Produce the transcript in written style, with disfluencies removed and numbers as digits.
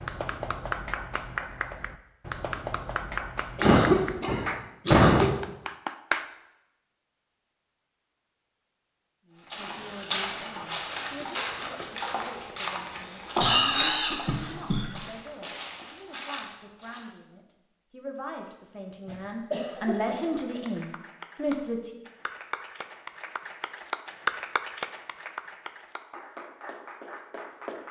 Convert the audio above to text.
Acıyor değil ama you do not think I will. Seeing a flask with brandy in it, he revived the fainting man and led him to the inn. Miss Letitia's